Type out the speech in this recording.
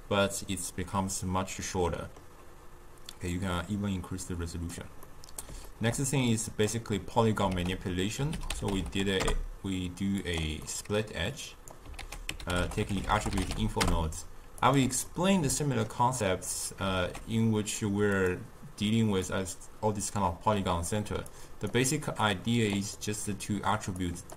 but it becomes much shorter. Okay, you can even increase the resolution. Next thing is basically polygon manipulation. So we do a split edge, take the attribute info nodes. I will explain the similar concepts in which we're dealing with all this kind of polygon center. The basic idea is just to attribute